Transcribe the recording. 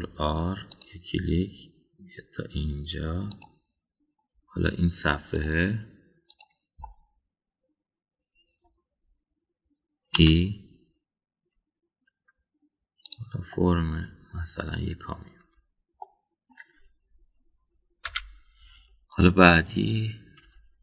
R یکی تا اینجا. حالا این صفحه ای فرم مثلا یک کامیون. حالا بعدی